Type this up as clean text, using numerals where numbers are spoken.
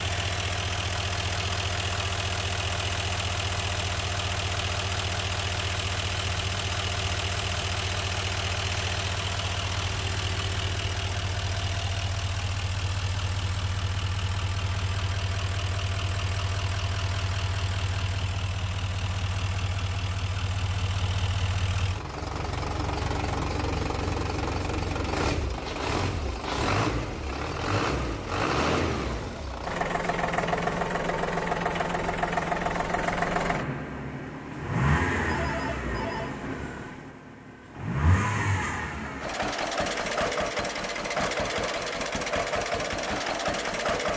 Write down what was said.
(no speech)